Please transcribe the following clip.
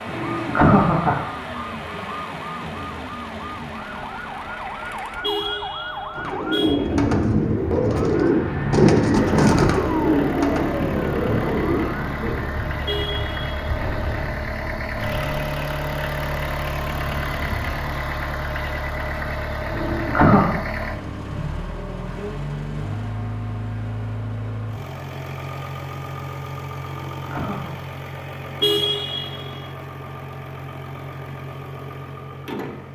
(no speech)